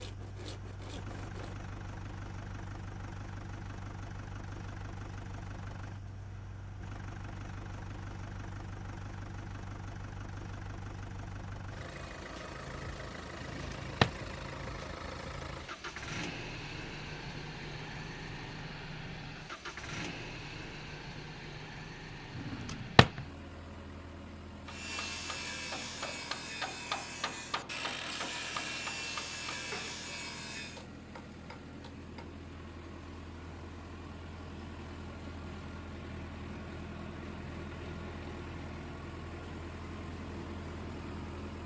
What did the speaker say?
(no speech)